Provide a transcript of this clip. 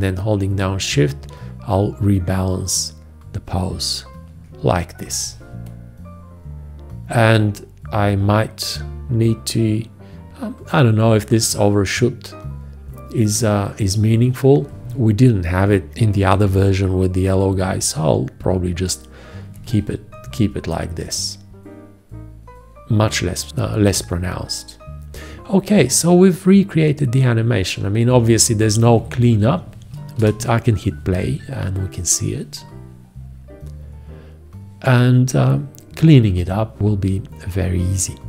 Then holding down Shift, I'll rebalance the pose like this. And I might need to, I don't know if this overshoot is meaningful. We didn't have it in the other version with the yellow guys, so I'll probably just keep it like this. Much less pronounced. Okay, so we've recreated the animation. I mean, obviously there's no cleanup, but I can hit play and we can see it. And cleaning it up will be very easy.